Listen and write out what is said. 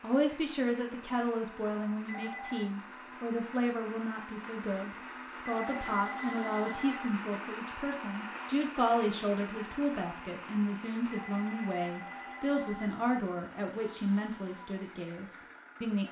Always be sure that the kettle is boiling when you make tea, or the flavor will not be so good. Scald the pot and allow a teaspoonful for each person. Jude Fawley shouldered his tool basket and resumed his lonely way, filled with an ardor at which he mentally stood at gaze. The